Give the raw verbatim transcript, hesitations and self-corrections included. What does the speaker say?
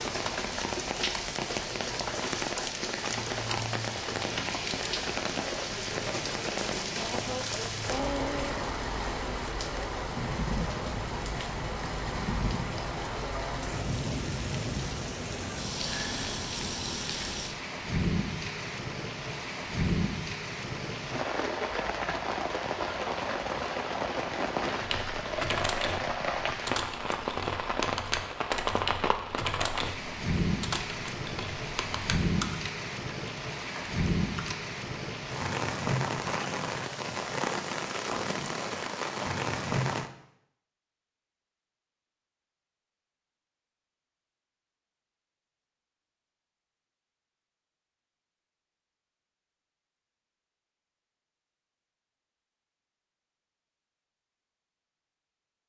(no speech)